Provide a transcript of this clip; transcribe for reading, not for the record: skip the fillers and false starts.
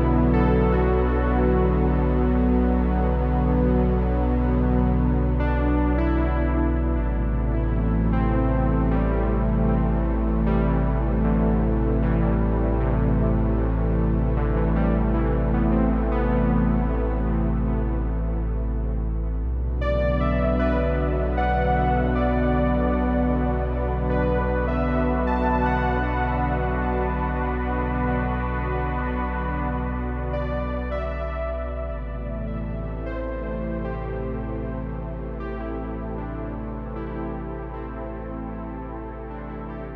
(no speech)